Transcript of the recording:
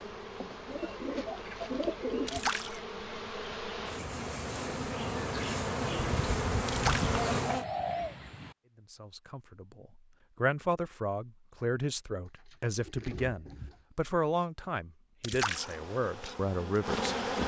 Made themselves comfortable. Grandfather Frog cleared his throat as if to begin, but for a long time he didn't say a word. We're out of rivers.